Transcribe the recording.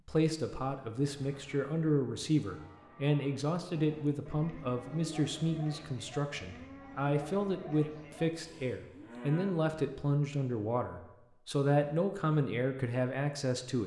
placed a pot of this mixture under a receiver, and exhausted it with a pump of Mr. Smeaton's construction. I filled it with fixed air, and then left it plunged under water, so that no common air could have access to it.